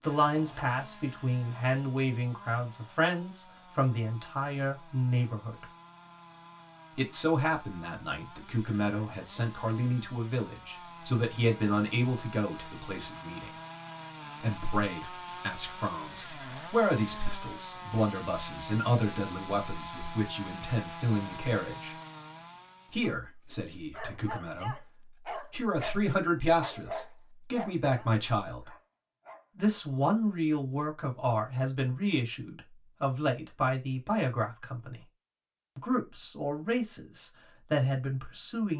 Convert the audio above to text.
The lines pass between hand-waving crowds of friends from the entire neighborhood. It so happened that night that Cucumetto had sent Carlini to a village, so that he had been unable to go to the place of meeting. "And pray," asked Franz, "where are these pistols, blunderbusses, and other deadly weapons with which you intend filling the carriage?" "Here," said he to Cucumetto, "here are 300 piastres. Give me back my child." This one real work of art has been reissued of late by the Biograph Company. Groups or races that had been pursuing